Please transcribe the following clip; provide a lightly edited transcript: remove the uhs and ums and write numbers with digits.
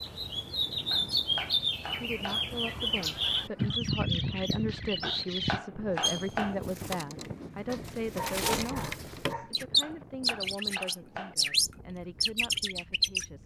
She did not go up the bench, but Mrs. Houghton quite understood that she was to suppose everything that was bad. I don't say that there were not. It's the kind of thing that a woman doesn't think of, and that he could not be efficacious